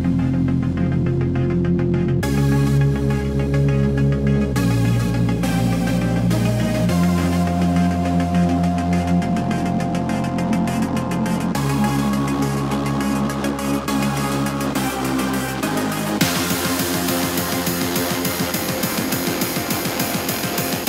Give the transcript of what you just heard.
(no speech)